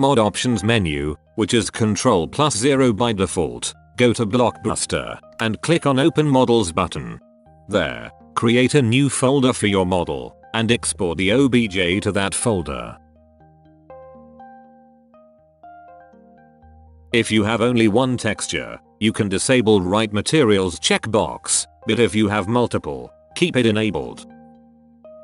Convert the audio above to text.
Mod options menu, which is Ctrl+0 by default. Go to Blockbuster and click on Open Models button. There, create a new folder for your model and export the OBJ to that folder. If you have only one texture, you can disable Write Materials checkbox, but if you have multiple, keep it enabled.